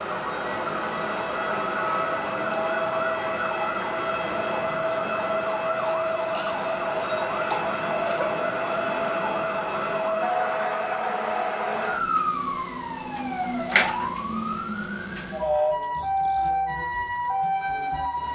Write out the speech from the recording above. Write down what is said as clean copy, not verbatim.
(no speech)